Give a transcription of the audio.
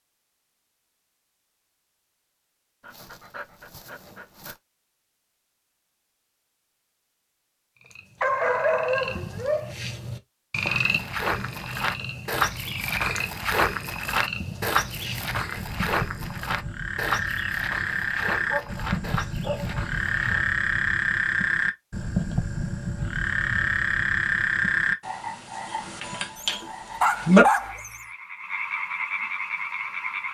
(no speech)